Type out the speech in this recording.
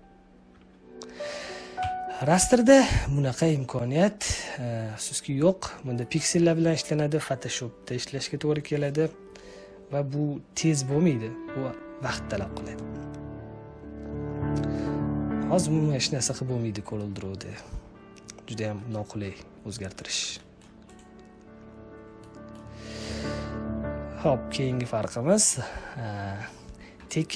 Rasterda bunaqa imkoniyat afsuski yo'q. Bunda piksellar bilan ishlanadi, Photoshopda ishlashga to'g'ri keladi va bu tez bo'lmaydi. Bu vaqt talab qiladi. Hozir umuman hech narsa qilib bo'lmaydi CorelDraw'da. Juda ham noqulay o'zgartirish. Xo'p, keyingi farqimiz